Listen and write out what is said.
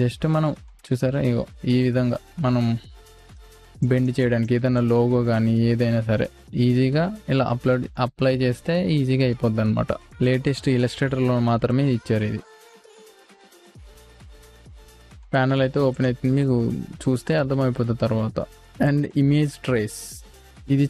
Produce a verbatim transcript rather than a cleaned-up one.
Just మనం చూసారా, ఇగో ఈ విధంగా మనం బెండ్ చేయడానికి ఏదైనా లోగో కానీ ఏదైనా సరే ఈజీగా ఇలా అప్లోడ్ అప్లై చేస్తే ఈజీగా అయిపోద్ది అనమాట. లేటెస్ట్ ఇలస్ట్రేటర్లో మాత్రమే ఇచ్చారు ఇది. ప్యానల్ అయితే ఓపెన్ అవుతుంది, మీకు చూస్తే అర్థమైపోతుంది తర్వాత. అండ్ ఇమేజ్ ట్రేస్, ఇది